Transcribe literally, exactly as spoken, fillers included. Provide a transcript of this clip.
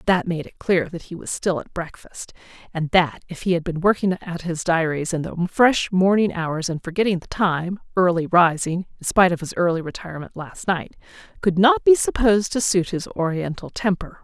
That made it clear that he was still at breakfast, and that, if he had been working at his diaries in the fresh morning hours and forgetting the time, early rising, in spite of his early retirement last night, could not be supposed to suit his Oriental temper.